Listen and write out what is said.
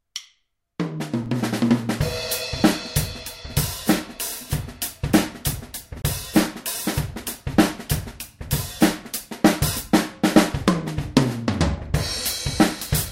(no speech)